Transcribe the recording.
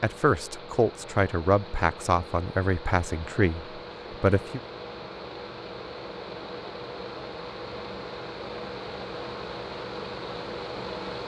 At first, colts try to rub packs off on every passing tree, but if you